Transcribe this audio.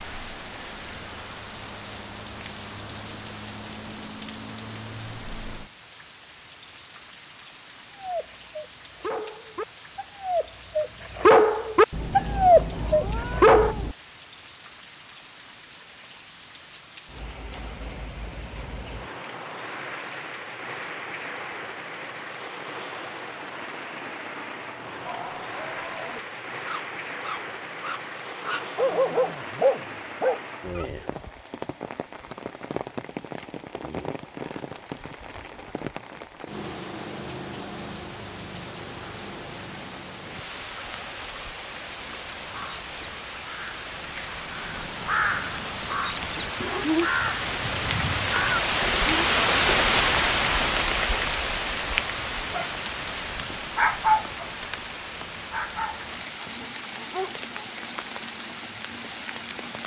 (no speech)